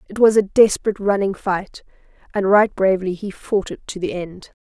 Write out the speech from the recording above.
It was a desperate running fight, and right bravely he fought it to the end.